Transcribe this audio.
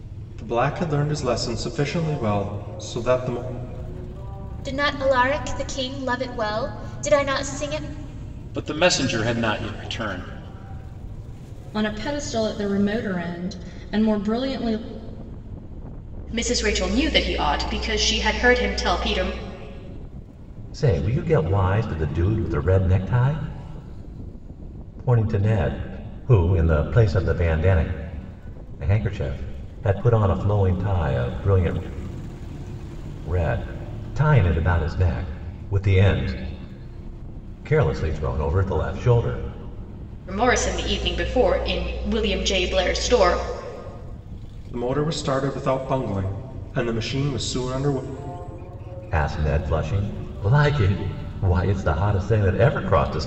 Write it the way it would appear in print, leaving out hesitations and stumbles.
The Black had learned his lesson sufficiently well, so that the Did not Alaric the king love it well? Did I not sing it? But the messenger had not yet returned. On a pedestal at the remoter end, and more brilliantly... Mrs. Rachel knew that he ought, because she had heard him tell Peter... Say, will you get wise to the dude with the red necktie? Pointing to Ned, who, in the place of the bandana, a handkerchief, had put on a flowing tie of brilliant red, tying it about his neck, with the ends carelessly thrown over the left shoulder. Morrison the evening before in William J. Blair's store. The motor was started without bungling, and the machine was soon underway. Asked Ned, flushing. Like it? Why, it's the hottest thing that ever crossed his